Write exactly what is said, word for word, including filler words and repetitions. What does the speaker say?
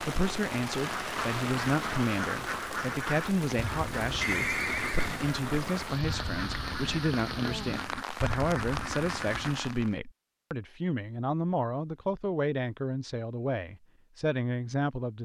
The purser answered that he was not commander, that the captain was a hot rash youth, put into business by his friends, which he did not understand, but however, satisfaction should be made. He started fuming, and on the morrow the Clotho weighed anchor and sailed away, setting an example of